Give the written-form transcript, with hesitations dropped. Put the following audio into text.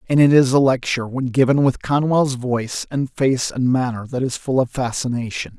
and it is a lecture when given with Conwell's voice and face and manner that is full of fascination.